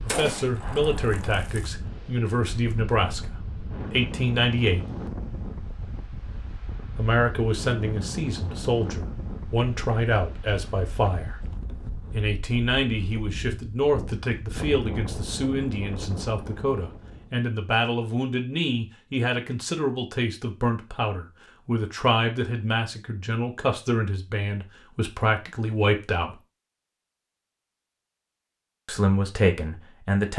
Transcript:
Professor, Military Tactics, University of Nebraska, 1898. America was sending a seasoned soldier, one tried out as by fire. In 1890, he was shifted north to take the field against the Sioux Indians in South Dakota, and in the Battle of Wounded Knee, he had a considerable taste of burnt powder, where the tribe that had massacred General Custer and his band was practically wiped out. Jerusalem was taken, and the